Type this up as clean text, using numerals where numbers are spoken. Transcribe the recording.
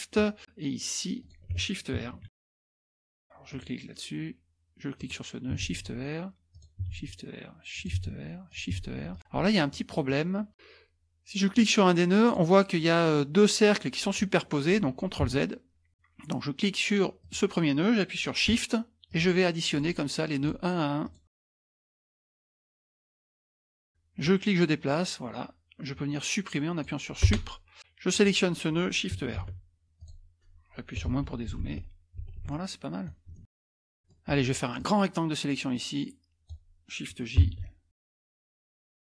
Shift, et ici, Shift R. Alors je clique là-dessus, je clique sur ce nœud, Shift R, Shift R, Shift R, Shift R. Alors là, il y a un petit problème. Si je clique sur un des nœuds, on voit qu'il y a deux cercles qui sont superposés, donc CTRL Z. Donc je clique sur ce premier nœud, j'appuie sur Shift, et je vais additionner comme ça les nœuds 1 à 1. Je clique, je déplace, voilà. Je peux venir supprimer en appuyant sur Supr. Je sélectionne ce nœud, Shift R. J'appuie sur moins pour dézoomer. Voilà, c'est pas mal. Allez, je vais faire un grand rectangle de sélection ici. Shift J.